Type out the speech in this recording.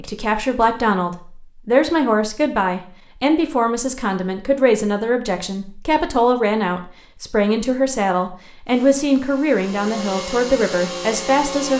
to capture Black Donald. There's my horse, good-bye." And before Mrs. Condiment could raise another objection, Capitola ran out, sprang into her saddle, and was seen careering down the hill toward the river as fast as her